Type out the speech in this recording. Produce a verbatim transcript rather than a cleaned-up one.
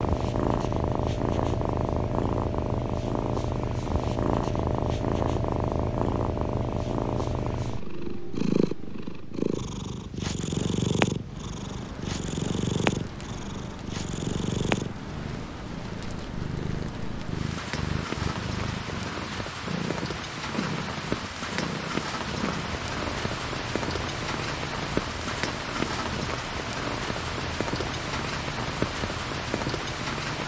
(no speech)